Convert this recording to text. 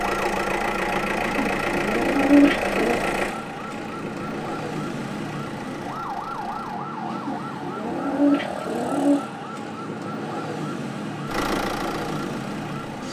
(no speech)